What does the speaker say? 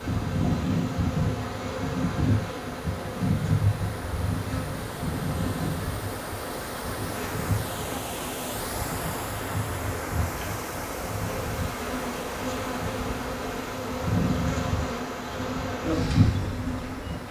(no speech)